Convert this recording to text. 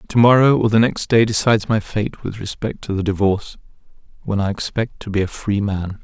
Tomorrow or the next day decides my fate with respect to the divorce, when I expect to be a free man.